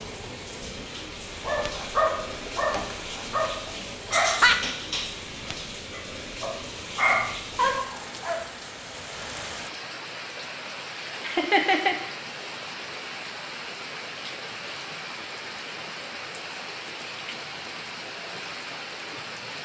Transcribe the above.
(no speech)